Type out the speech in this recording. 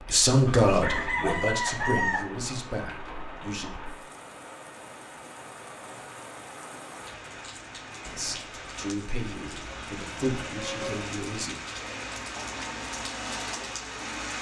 The Sun Guard were about to bring Ulysses back. Usually. To repay you for the food which you gave Ulysses.